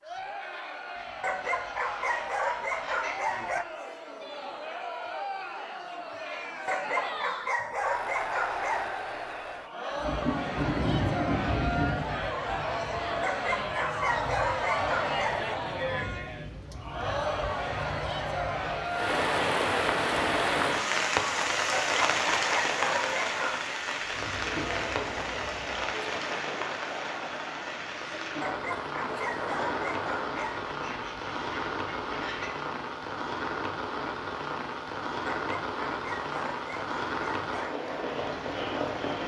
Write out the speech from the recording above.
(no speech)